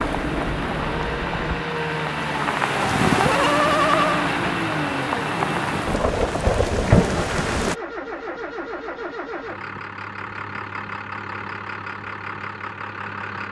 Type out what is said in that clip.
(no speech)